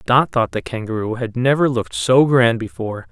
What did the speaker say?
Dot thought the kangaroo had never looked so grand before.